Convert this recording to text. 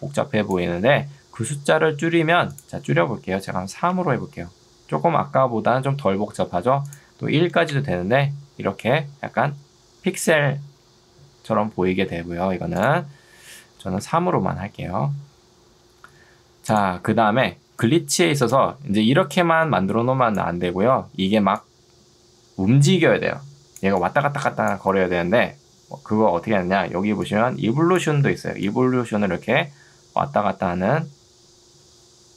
복잡해 보이는데 그 숫자를 줄이면, 자 줄여볼게요. 제가 한 3으로 해볼게요. 조금 아까보다는 좀 덜 복잡하죠. 또 1까지도 되는데 이렇게 약간 픽셀처럼 보이게 되고요. 이거는 저는 3으로만 할게요. 자, 그 다음에 글리치에 있어서 이제 이렇게만 만들어 놓으면 안 되고요. 이게 막 움직여야 돼요. 얘가 왔다 갔다 거려야 되는데 그거 어떻게 하느냐, 여기 보시면 이볼루션도 있어요. 이볼루션을 이렇게 왔다 갔다 하는